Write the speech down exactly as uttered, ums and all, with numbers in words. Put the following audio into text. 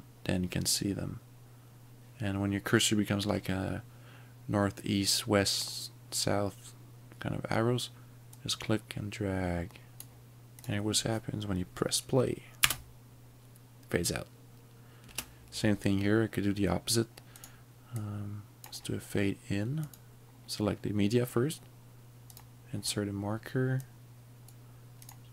then you can see them. And when your cursor becomes like a north, east, west, south kind of arrows, just click and drag. And what happens when you press play? Fades out. Same thing here, I could do the opposite. Um, let's do a fade in. Select the media first. Insert a marker.